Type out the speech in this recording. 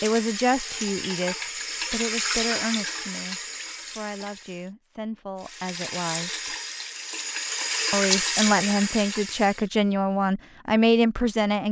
It was a jest to you, Edith, but it was bitter earnest to me, for I loved you, sinful as it was. Maurice, and let him take the check, a genuine one. I made him present it and